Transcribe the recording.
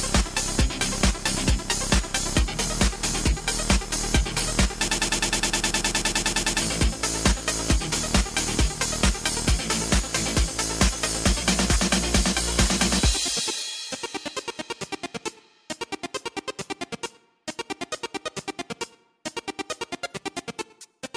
(no speech)